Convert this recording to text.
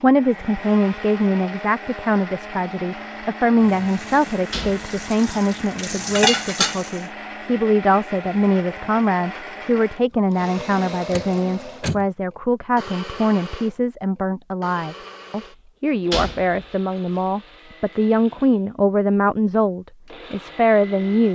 One of his companions gave me an exact account of this tragedy, affirming that himself had escaped the same punishment with the greatest difficulty. He believed also that many of his comrades, who were taken in that encounter by those Indians, were as their cruel captain torn in pieces and burnt alive. Here you are fairest among them all, but the young queen over the mountains old is fairer than you.